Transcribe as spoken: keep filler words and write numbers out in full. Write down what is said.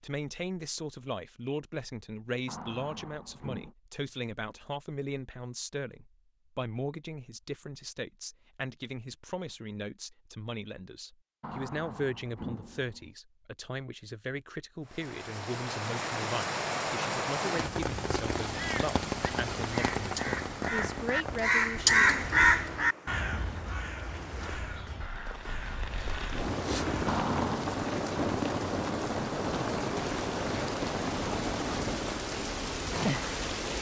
To maintain this sort of life, Lord Blessington raised large amounts of money, totalling about half a million pounds sterling, by mortgaging his different estates and giving his promissory notes to moneylenders. He was now verging upon the thirties, a time which is a very critical period in a woman's emotional life, if she has not already given herself over to love and been loved in return. His great revolution.